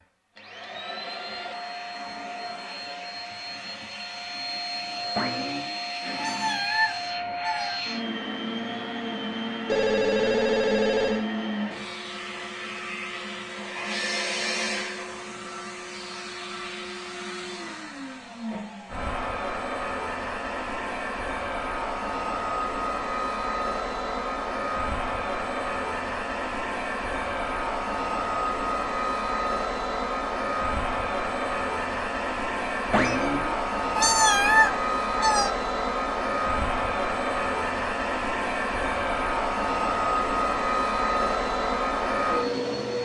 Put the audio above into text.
(no speech)